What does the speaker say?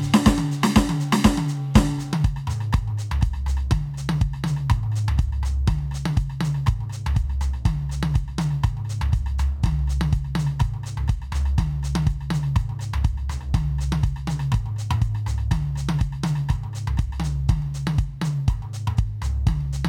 (no speech)